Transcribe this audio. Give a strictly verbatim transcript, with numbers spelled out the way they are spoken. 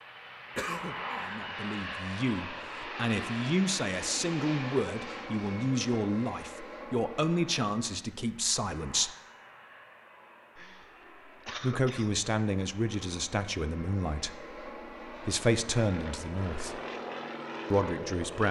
I will not believe you. And if you say a single word, you will lose your life. Your only chance is to keep silence. Mukoki was standing as rigid as a statue in the moonlight. His face turned into the north. Roderick drew his breath.